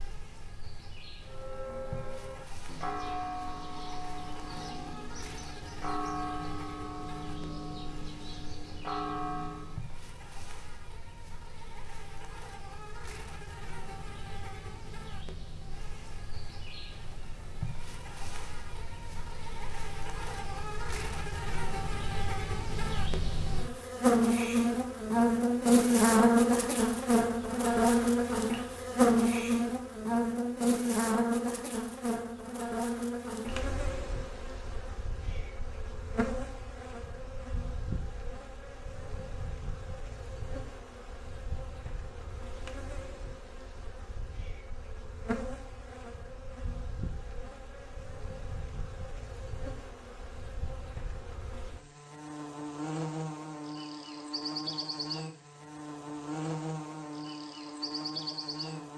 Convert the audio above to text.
(no speech)